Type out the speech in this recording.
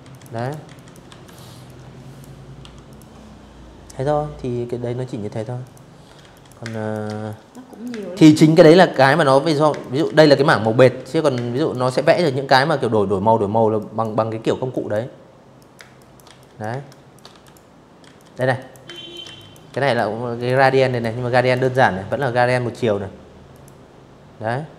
Đấy. Thế thôi, thì cái đấy nó chỉ như thế thôi. Còn nó cũng nhiều thì chính cái đấy là cái mà nó ví dụ đây là cái mảng màu bệt, chứ còn ví dụ nó sẽ vẽ được những cái mà kiểu đổi màu là bằng cái kiểu công cụ đấy. Đấy. Đây này. Cái này là cái gradient này, nhưng mà gradient đơn giản này, vẫn là gradient một chiều này. Đấy.